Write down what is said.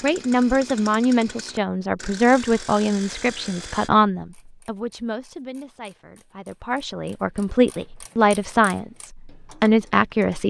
Great numbers of monumental stones are preserved with Ogham inscriptions cut on them, of which most have been deciphered either partially or completely. Light of science and its accuracy